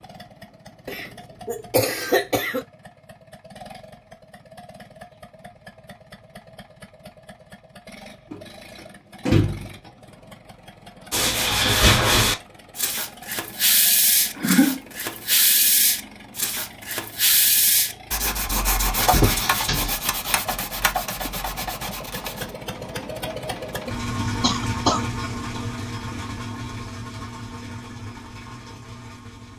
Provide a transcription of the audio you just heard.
(no speech)